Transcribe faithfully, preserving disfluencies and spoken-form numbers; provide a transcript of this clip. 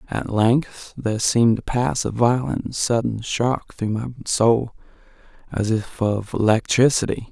At length there seemed to pass a violent, sudden shock through my soul, as if of electricity.